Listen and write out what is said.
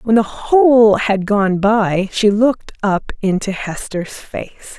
When the whole had gone by, she looked up into Hester's face.